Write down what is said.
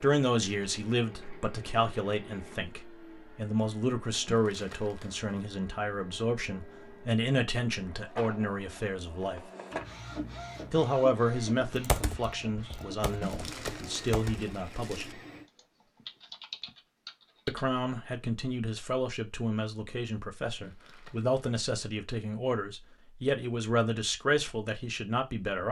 During those years he lived but to calculate and think, and the most ludicrous stories are told concerning his entire absorption and inattention to ordinary affairs of life. Still, however, his method of fluxions was unknown, and still he did not publish it. The Crown had continued his fellowship to him as location professor, without the necessity of taking orders, yet it was rather disgraceful that he should not be better